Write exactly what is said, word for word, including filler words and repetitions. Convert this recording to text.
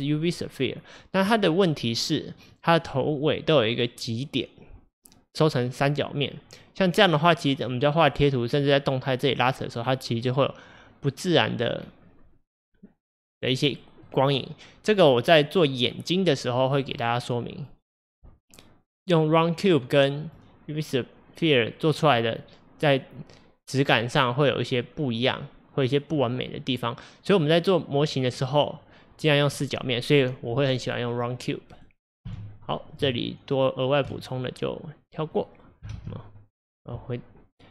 U V Sapphire， 那它的问题是它的头尾都有一个极点，收成三角面。像这样的话，其实我们在画贴图，甚至在动态这里拉扯的时候，它其实就会有不自然的的一些光影。这个我在做眼睛的时候会给大家说明，用 Round Cube 跟 U V Sapphire 做出来的，在质感上会有一些不一样，会有一些不完美的地方。所以我们在做模型的时候，尽量用四角面，所以我会很喜欢用 Round Cube。好，这里多额外补充的就跳过。嗯，回